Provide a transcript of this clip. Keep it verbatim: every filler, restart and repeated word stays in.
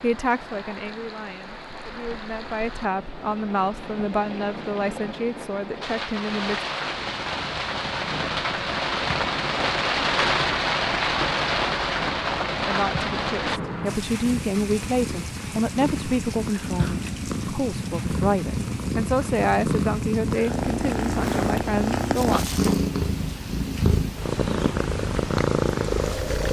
He attacked like an angry lion, but he was met by a tap on the mouth from the button of the licentiate sword that checked him in the midst. About to be kissed. Yeah, but Eugene came a week later, on that never-to-be-forgotten Friday. Of course it was a Friday. And so say I, said Don Quixote. Continue, Sancho, my friend. Go on.